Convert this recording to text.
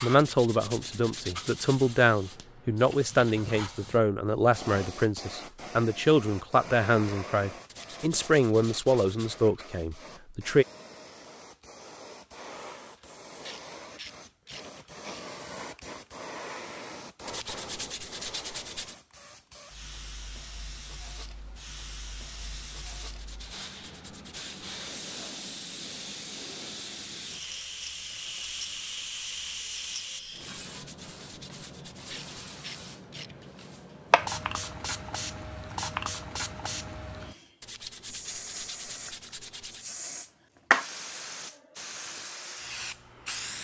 The man told about Humpty Dumpty, that tumbled down, who notwithstanding came to the throne, and at last married the princess. And the children clapped their hands and cried, "In spring, when the swallows and the storks came, the tree..."